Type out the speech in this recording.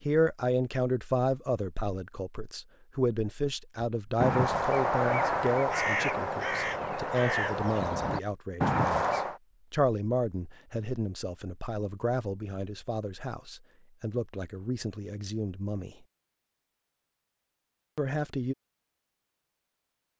Here I encountered 5 other pallid culprits, who had been fished out of divers coal barns, garrets, and chicken coops, to answer the demands of the outraged miners. Charley Marden had hidden himself in a pile of gravel behind his father's house, and looked like a recently exhumed mummy.